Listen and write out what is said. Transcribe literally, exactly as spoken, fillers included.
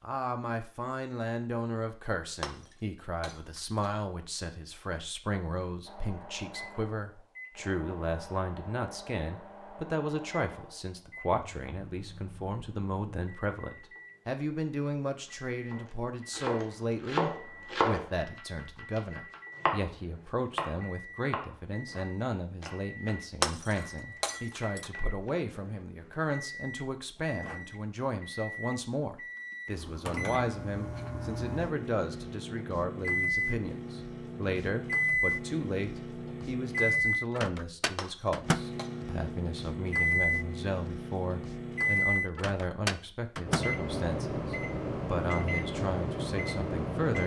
"Ah, my fine landowner of Kherson," he cried with a smile which set his fresh spring rose pink cheeks aquiver. True, the last line did not scan, but that was a trifle, since the quatrain at least conformed to the mode then prevalent. "Have you been doing much trade in departed souls lately?" With that he turned to the governor. Yet he approached them with great diffidence, and none of his late mincing and prancing. He tried to put away from him the occurrence, and to expand and to enjoy himself once more. This was unwise of him, since it never does to disregard ladies' opinions. Later, but too late, he was destined to learn this to his cost. The happiness of meeting Mademoiselle before, and under rather unexpected circumstances. But on his trying to say something further,